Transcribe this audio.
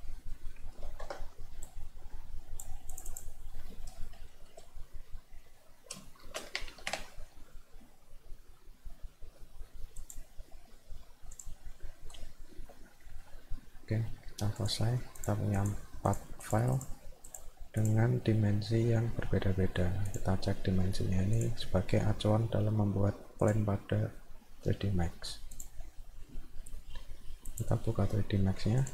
Oke, kita selesai. Kita punya 4 file dengan dimensi yang berbeda-beda. Kita cek dimensinya ini sebagai acuan dalam membuat plan pada 3D Max. Kita buka 3D Max nya.